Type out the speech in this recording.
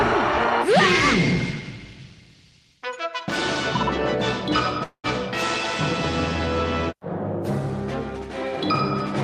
(no speech)